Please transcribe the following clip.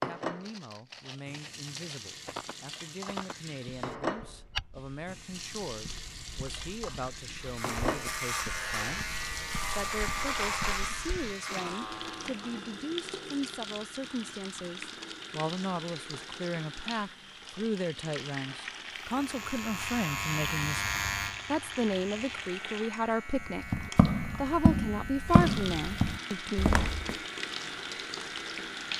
Captain Nemo remained invisible. After giving the Canadian a glimpse of American shores, was he about to show Monet the coast of France? That their purpose was a serious one could be deduced from several circumstances. While the Nautilus was clearing a path through their tight ranks, Conseil couldn't refrain from making this. That's the name of the creek where we had our picnic. The hovel cannot be far from there.